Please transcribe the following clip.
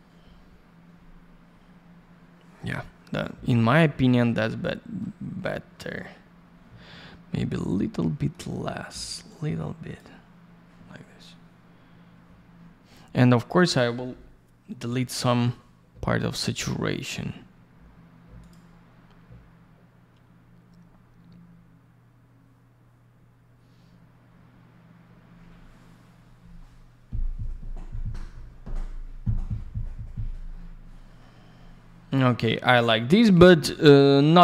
Yeah, in my opinion, that's better. Maybe a little bit less, little bit like this. And of course, I will delete some part of saturation. Okay, I like this, but not